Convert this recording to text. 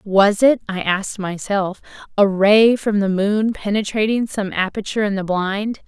Was it, I asked myself, a ray from the moon penetrating some aperture in the blind?